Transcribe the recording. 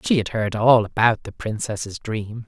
She had heard all about the princess's dream.